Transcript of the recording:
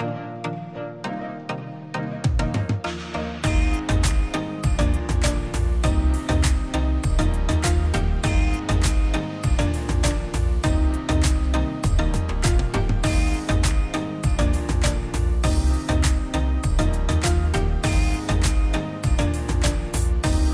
(no speech)